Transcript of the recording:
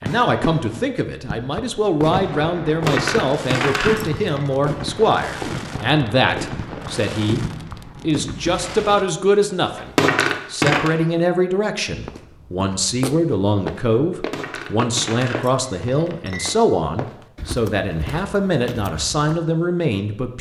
And now I come to think of it, I might as well ride round there myself and report to him or Squire. And that, said he, is just about as good as nothing. Separating in every direction, one seaward along the cove, one slant across the hill, and so on, so that in half a minute not a sign of them remained but